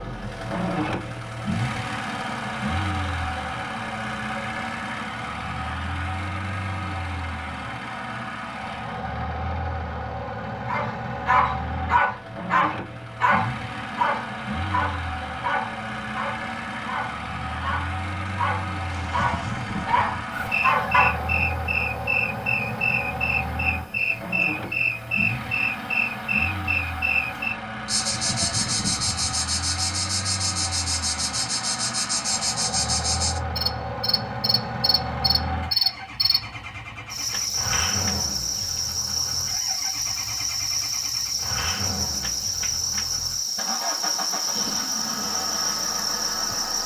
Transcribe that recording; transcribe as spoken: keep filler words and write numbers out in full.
(no speech)